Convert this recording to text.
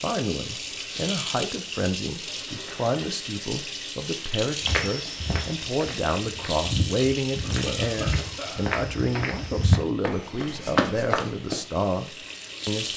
Finally, in a height of frenzy, he climbed the steeple of the parish church and tore down the cross, waving it in the air and uttering wild soliloquies up there under the stars.